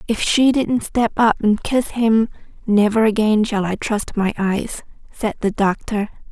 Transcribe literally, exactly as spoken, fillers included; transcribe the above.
If she didn't step up and kiss him, never again shall I trust my eyes, said the doctor.